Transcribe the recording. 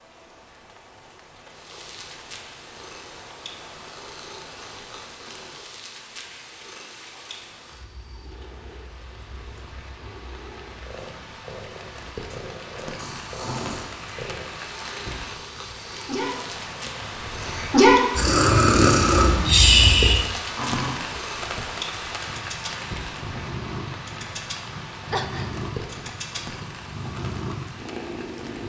Ya, ya.